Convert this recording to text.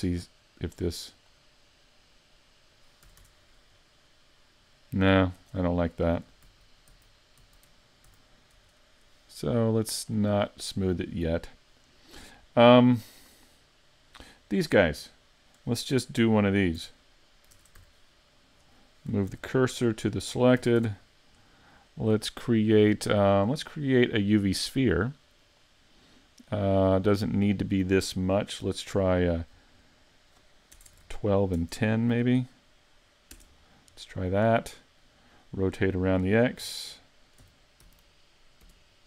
see if this... No, I don't like that. So let's not smooth it yet. These guys. Let's just do one of these. Move the cursor to the selected. Let's create a UV sphere. Doesn't need to be this much. Let's try 12 and 10 maybe. Let's try that. Rotate around the X.